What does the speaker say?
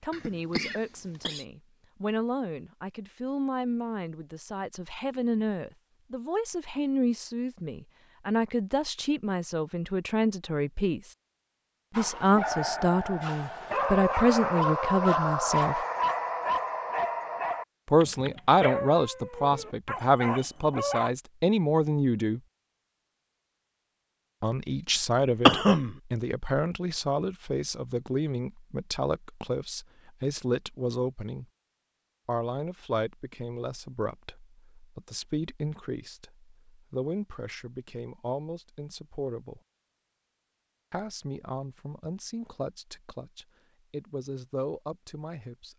Company was irksome to me. When alone, I could fill my mind with the sights of heaven and earth. The voice of Henry soothed me, and I could thus cheat myself into a transitory peace. This answer startled me, but I presently recovered myself. Personally, I don't relish the prospect of having this publicized any more than you do. On each side of it, in the apparently solid face of the gleaming metallic cliffs, a slit was opening. Our line of flight became less abrupt, but the speed increased. The wind pressure became almost insupportable. Passed me on from unseen clutch to clutch. It was as though up to my hips